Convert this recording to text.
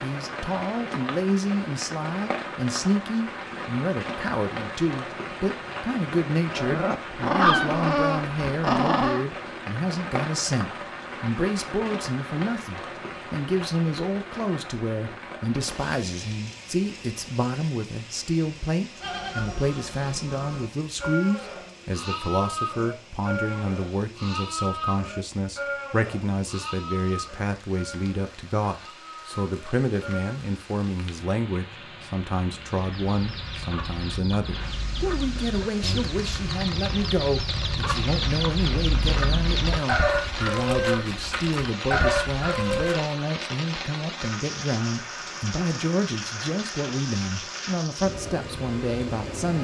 He's tall and lazy and sly and sneaky and rather cowardly too, but kind of good-natured. He has long brown hair and no beard and hasn't got a cent. And Brace boards him for nothing and gives him his old clothes to wear and despises him. See, it's bottomed with a steel plate, and the plate is fastened on with little screws. As the philosopher, pondering on the workings of self-consciousness, recognizes that various pathways lead up to God, so the primitive man, in forming his language, sometimes trod one, sometimes another. When we get away, she'll wish she hadn't let me go, but she won't know any way to get around it now. He loudly would steal the bogus swag and wait all night for him to come up and get drowned. And by George, it's just what we done. And on the front steps one day, about sundown,